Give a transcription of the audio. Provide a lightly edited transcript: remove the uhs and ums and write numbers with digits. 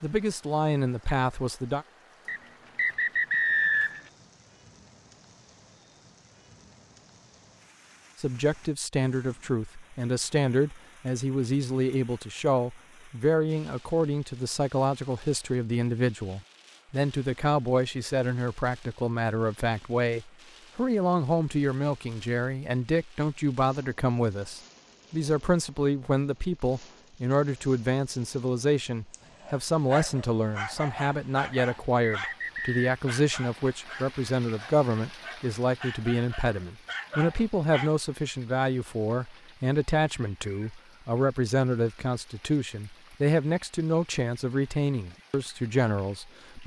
The biggest lion in the path was the subjective standard of truth, and a standard, as he was easily able to show, varying according to the psychological history of the individual. Then to the cowboy she said in her practical, matter-of-fact way, "Hurry along home to your milking, Jerry, and Dick, don't you bother to come with us." These are principally when the people, in order to advance in civilization, have some lesson to learn, some habit not yet acquired, to the acquisition of which representative government is likely to be an impediment. When a people have no sufficient value for, and attachment to, a representative constitution, they have next to no chance of retaining it. To generals,